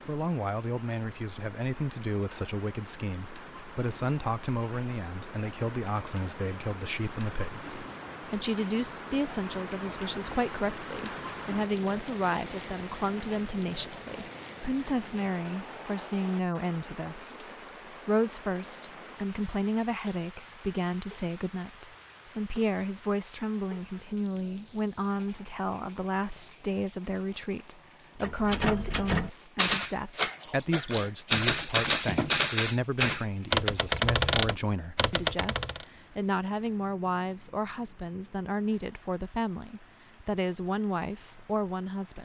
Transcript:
For a long while the old man refused to have anything to do with such a wicked scheme, but his son talked him over in the end, and they killed the oxen as they had killed the sheep and the pigs. And she deduced the essentials of his wishes quite correctly, and having once arrived at them clung to them tenaciously. Princess Mary, foreseeing no end to this, rose first, and complaining of a headache, began to say good night. And Pierre, his voice trembling continually, went on to tell of the last days of their retreat, of Karatáev's illness and his death. At these words the youth's heart sank, for he had never been trained either as a smith or a joiner. To jest at not having more wives or husbands than are needed for the family, that is, one wife or one husband.